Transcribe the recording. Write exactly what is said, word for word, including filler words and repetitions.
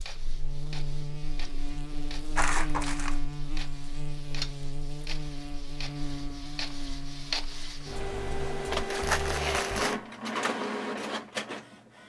(no speech)